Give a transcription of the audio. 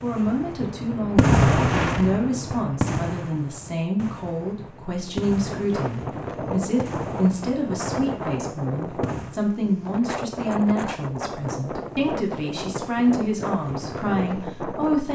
For a moment or two longer, no response other than the same cold, questioning scrutiny, as if, instead of a sweet-faced woman, something monstrously unnatural was present. Instinctively she sprang to his arms, crying, "Oh,